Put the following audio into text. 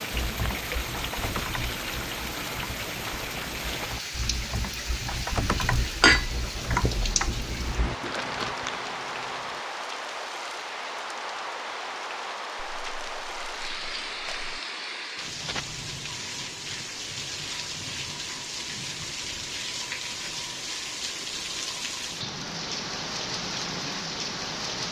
(no speech)